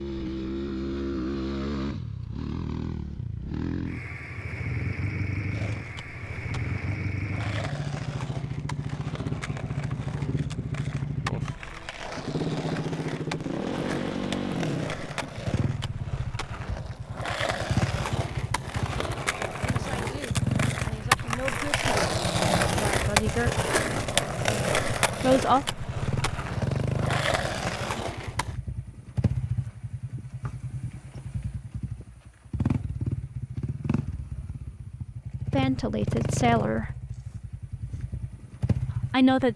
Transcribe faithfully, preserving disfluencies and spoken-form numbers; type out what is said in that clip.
Close off. Ventilated cellar. I know that